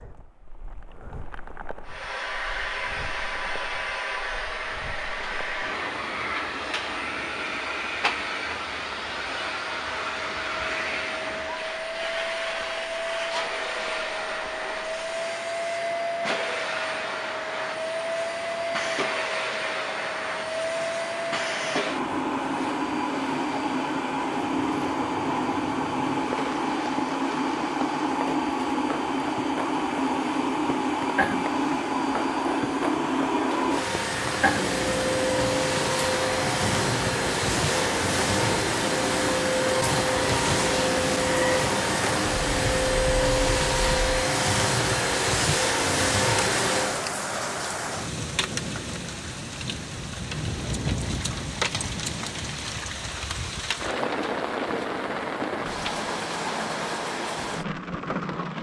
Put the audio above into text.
(no speech)